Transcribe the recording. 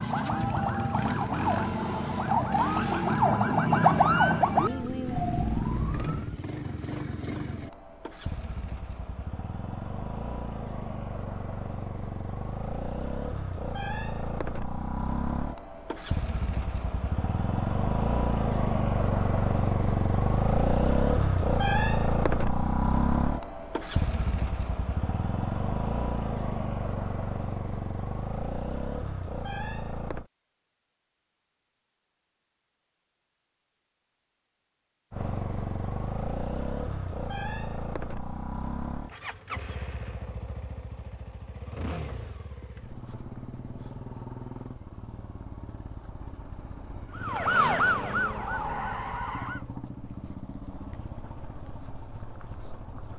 (no speech)